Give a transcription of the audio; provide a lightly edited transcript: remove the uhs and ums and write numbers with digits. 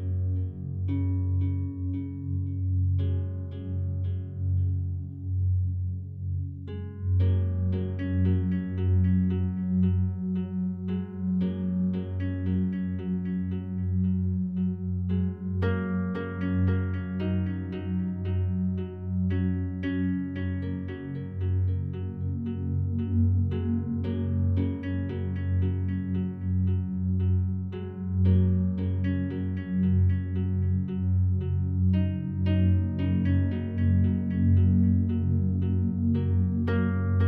(no speech)